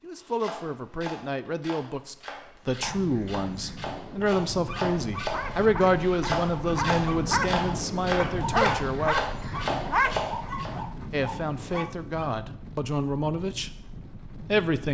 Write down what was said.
He was full of fervor, prayed at night, read the old books, the true ones, and read himself crazy. I regard you as one of those men who would stand and smile at their torture while they have found faith or God. John Romanovich? Everything